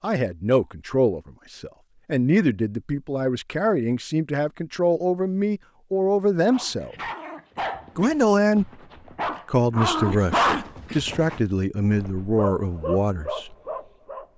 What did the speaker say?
I had no control over myself, and neither did the people I was carrying seem to have control over me or over themselves. "Gwendolyn!" called Mr. Rush, distractedly amid the roar of waters.